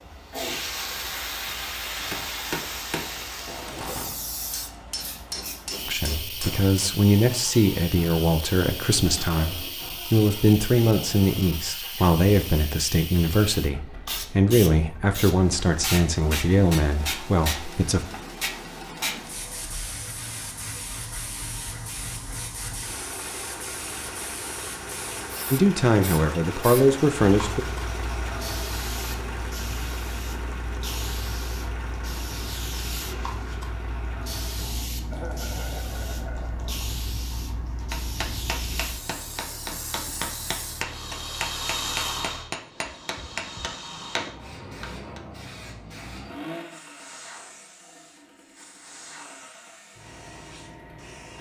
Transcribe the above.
Because when you next see Eddie or Walter at Christmas time, you will have been 3 months in the East, while they have been at the State University. And really, after one starts dancing with Yale men, well, it's a... In due time, however, the parlors were furnished with...